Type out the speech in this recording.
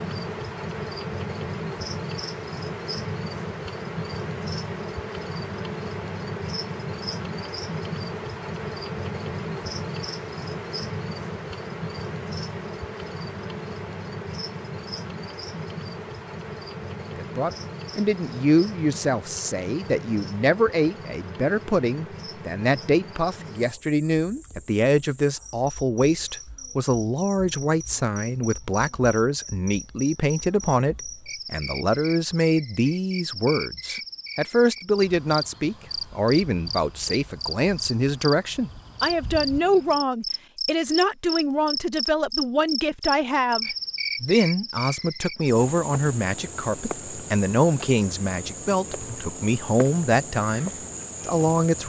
But didn't you yourself say that you never ate a better pudding than that date puff yesterday noon?" At the edge of this awful waste was a large white sign with black letters neatly painted upon it, and the letters made these words. At first Billy did not speak, or even vouchsafe a glance in his direction. "I have done no wrong. It is not doing wrong to develop the one gift I have." Then Ozma took me over on her magic carpet, and the Gnome King's magic belt took me home that time, along its